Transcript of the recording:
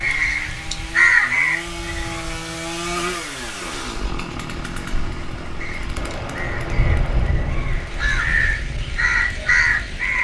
(no speech)